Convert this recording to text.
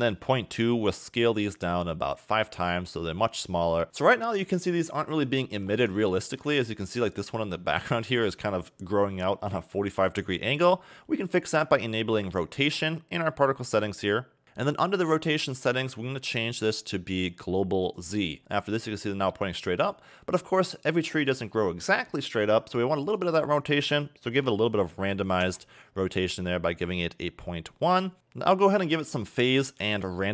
Then point 2, we'll scale these down about 5 times so they're much smaller. So right now you can see these aren't really being emitted realistically. As you can see, like this one in the background here is kind of growing out on a 45-degree angle. We can fix that by enabling rotation in our particle settings here. And then under the rotation settings, we're going to change this to be global Z. After this, you can see they're now pointing straight up. But of course, every tree doesn't grow exactly straight up. So we want a little bit of that rotation. So give it a little bit of randomized rotation there by giving it a 0.1. I'll go ahead and give it some phase and random